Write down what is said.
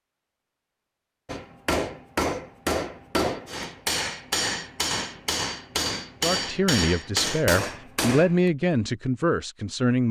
Dark tyranny of despair, he led me again to converse concerning